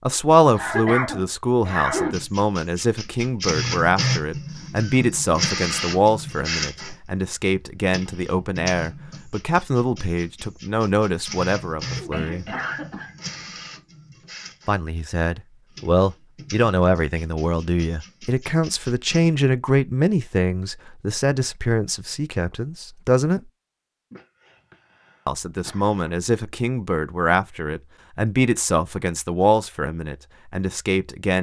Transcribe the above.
A swallow flew into the schoolhouse at this moment as if a kingbird were after it, and beat itself against the walls for a minute, and escaped again to the open air, but Captain Littlepage took no notice whatever of the flurry. Finally he said, "Well, you don't know everything in the world, do you?" "It accounts for the change in a great many things, the sad disappearance of sea captains, doesn't it?" At this moment as if a kingbird were after it, and beat itself against the walls for a minute, and escaped again